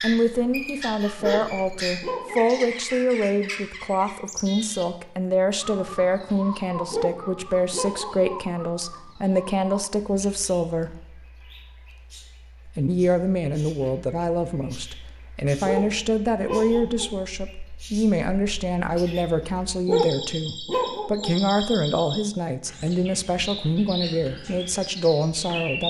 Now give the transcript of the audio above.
And within he found a fair altar, full richly arrayed with cloth of clean silk, and there stood a fair clean candlestick, which bears 6 great candles, and the candlestick was of silver. And ye are the man in the world that I love most. And if I understood that it were your disworship, ye may understand I would never counsel you thereto. But King Arthur and all his knights, and in especial Queen Guinevere, made such dole and sorrow that